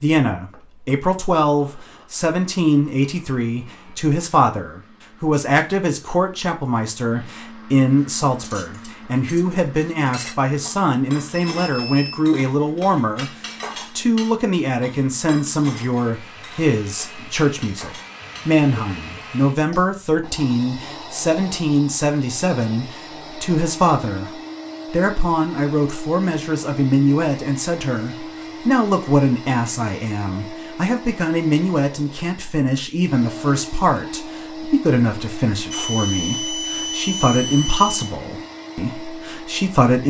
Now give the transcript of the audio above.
Vienna, April 12, 1783, to his father, who was active as court chapelmaster in Salzburg, and who had been asked by his son in the same letter, when it grew a little warmer, to look in the attic and send some of his church music. Mannheim, November 13, 1777, to his father. Thereupon I wrote 4 measures of a minuet and said to her, "Now look what an ass I am. I have begun a minuet and can't finish even the first part. Be good enough to finish it for me." She thought it impossible.